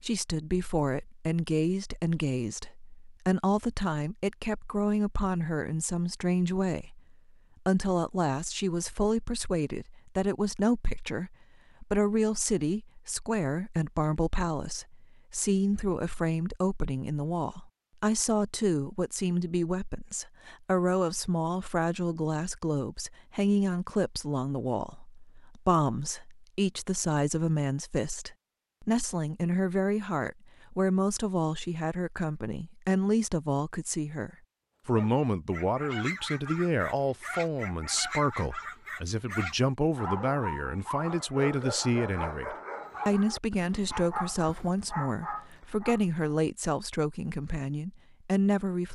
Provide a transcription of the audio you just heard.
She stood before it and gazed, and all the time it kept growing upon her in some strange way, until at last she was fully persuaded that it was no picture, but a real city, square, and marble palace, seen through a framed opening in the wall. I saw, too, what seemed to be weapons, a row of small, fragile glass globes hanging on clips along the wall. Bombs, each the size of a man's fist. Nestling in her very heart, where most of all she had her company, and least of all could see her. For a moment the water leaps into the air, all foam and sparkle, as if it would jump over the barrier and find its way to the sea at any rate. Agnes began to stroke herself once more, forgetting her late self-stroking companion, and never reflecting.